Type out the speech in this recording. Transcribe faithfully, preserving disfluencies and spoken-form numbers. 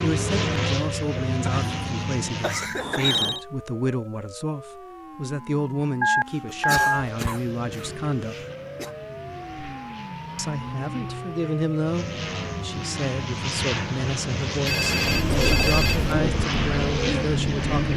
It was said that the jealous old man's object in placing his favorite with the widow Morozov was that the old woman should keep a sharp eye on her new lodger's conduct. "I haven't forgiven him, though," she said with a sort of menace in her voice. She dropped her eyes to the ground as though she were talking